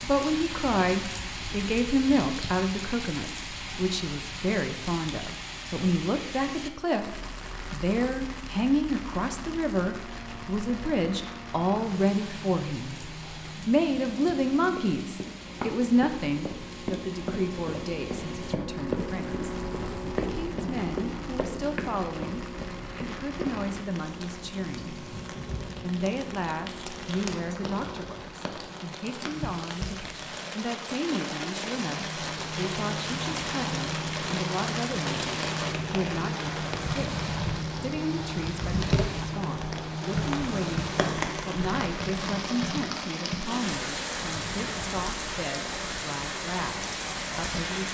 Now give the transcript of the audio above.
But when he cried they gave him milk out of the cocoanuts, which he was very fond of. But when he looked back at the cliff, there, hanging across the river, was a bridge all ready for him, made of living monkeys! It was nothing but the decree for a day since his return to France. The king's men, who were still following, had heard the noise of the monkeys cheering, and they at last knew where the doctor was, and hastened on to catch him. And that same evening, sure enough, they saw Chouchou's cousin and a lot of other monkeys, who had not yet got sick, sitting in the trees by the edge of the swamp, looking and waiting for him. At night they slept in tents made of palm leaves on thick soft beds of dry grass, up over the